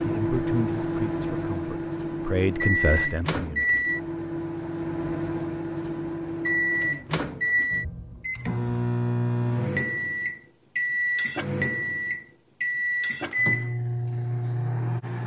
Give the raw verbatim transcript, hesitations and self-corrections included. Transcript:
and were tuned to the priests for comfort, prayed, confessed, and communicated.